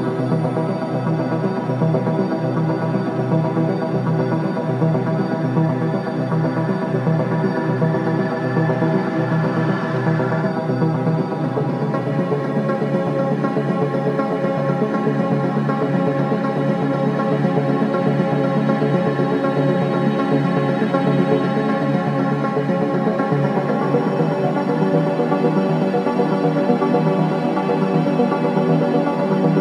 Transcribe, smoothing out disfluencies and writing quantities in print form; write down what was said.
(no speech)